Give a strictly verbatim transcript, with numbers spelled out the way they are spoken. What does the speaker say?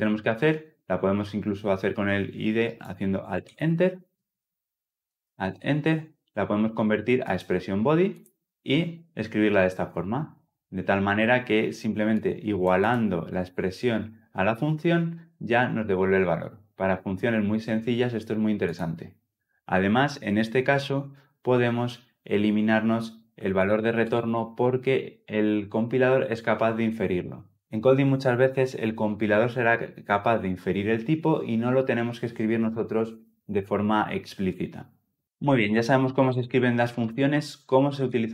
tenemos que hacer, la podemos incluso hacer con el I D haciendo Alt-Enter. Alt-Enter, la podemos convertir a expresión body y escribirla de esta forma. De tal manera que simplemente igualando la expresión a la función ya nos devuelve el valor. Para funciones muy sencillas esto es muy interesante. Además, en este caso podemos eliminarnos el valor de retorno porque el compilador es capaz de inferirlo. En Kotlin muchas veces el compilador será capaz de inferir el tipo y no lo tenemos que escribir nosotros de forma explícita. Muy bien, ya sabemos cómo se escriben las funciones, cómo se utilizan